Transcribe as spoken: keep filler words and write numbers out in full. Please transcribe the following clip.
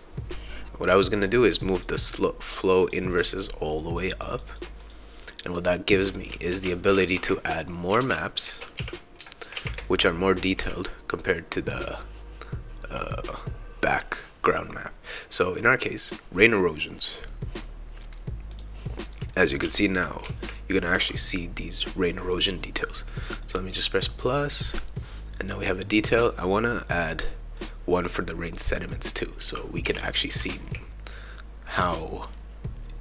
What I was going to do is move the flow inverses all the way up. And what that gives me is the ability to add more maps, which are more detailed compared to the uh, background map. So in our case, rain erosions. As you can see now, you can actually see these rain erosion details. So let me just press plus, and now we have a detail. I want to add one for the rain sediments too, so we can actually see how